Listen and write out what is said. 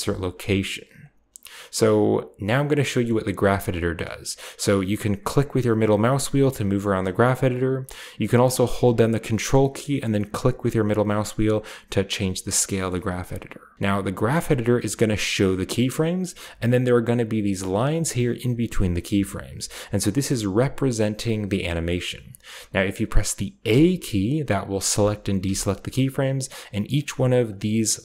insert location. So now I'm going to show you what the graph editor does. So you can click with your middle mouse wheel to move around the graph editor. You can also hold down the control key and then click with your middle mouse wheel to change the scale of the graph editor. Now the graph editor is going to show the keyframes, and then there are going to be these lines here in between the keyframes. And so this is representing the animation. Now if you press the A key, that will select and deselect the keyframes, and each one of these